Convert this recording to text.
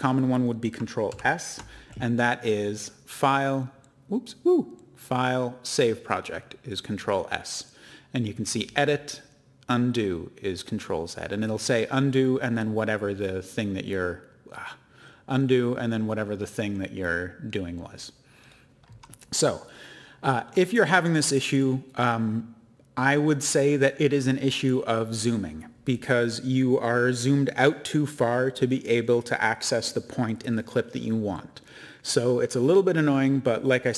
common one would be Control S, and that is File, File, Save Project is Control S. And you can see Edit, Undo is Control Z, and it'll say undo and then whatever the thing that you're doing was. So if you're having this issue, I would say that it is an issue of zooming, because you are zoomed out too far to be able to access the point in the clip that you want. So it's a little bit annoying, but like I